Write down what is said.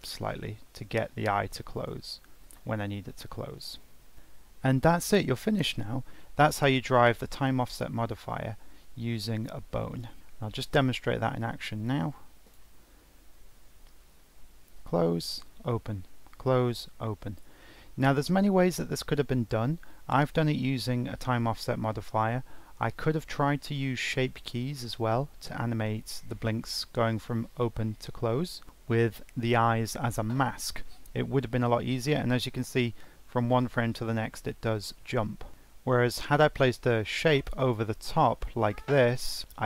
slightly to get the eye to close when I need it to close. And that's it, you're finished now. That's how you drive the time offset modifier using a bone. I'll just demonstrate that in action now. Close, open, close, open. Now there's many ways that this could have been done. I've done it using a time offset modifier. I could have tried to use shape keys as well to animate the blinks going from open to close with the eyes as a mask. It would have been a lot easier, and as you can see from one frame to the next it does jump. Whereas had I placed a shape over the top like this, I